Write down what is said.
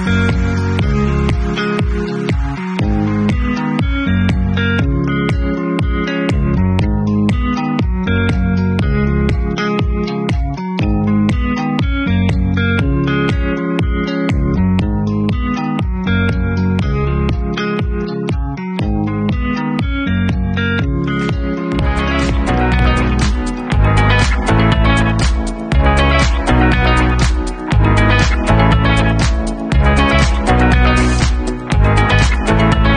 (no speech)